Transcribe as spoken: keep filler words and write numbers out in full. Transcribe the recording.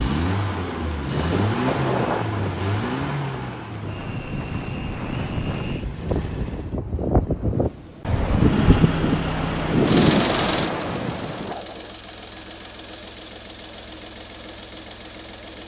(no speech)